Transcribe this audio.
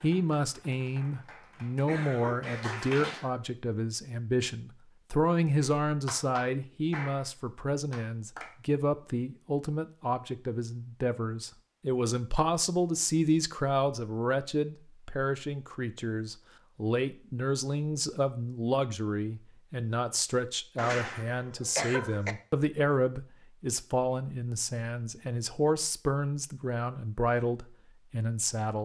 He must aim no more at the dear object of his ambition. Throwing his arms aside, he must, for present ends, give up the ultimate object of his endeavors. It was impossible to see these crowds of wretched, perishing creatures, late nurslings of luxury, and not stretch out a hand to save them. Of the Arab is fallen in the sands, and his horse spurns the ground unbridled and unsaddled.